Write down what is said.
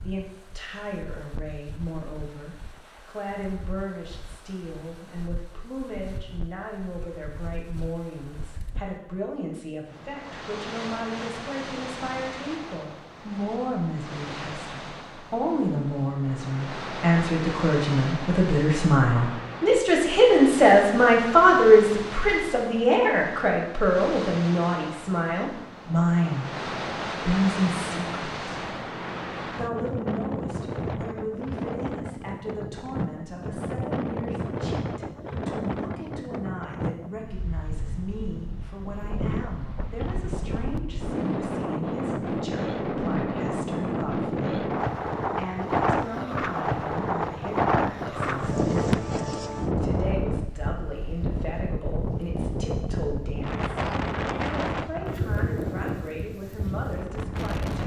The entire array, moreover, clad in burnished steel and with plumage nodding over their bright moorings, had a brilliancy of effect which no modern display can aspire to equal. More misery, Hester. Only the more misery, answered the clergyman with a bitter smile. Mistress Hibbins says my father is the prince of the air, cried Pearl with a naughty smile. Mine brings me secret. Thou little knowest what a relief it is after the torment of a 7 years of cheat to look into an eye that recognizes me for what I am. There is a strange secrecy in his nature, replied Hester thoughtfully, and as growing on the heavy practices of his hand, today was doubly indefatigable in its tiptoe dance. It was playing hard and corroborated with her mother's disquietude.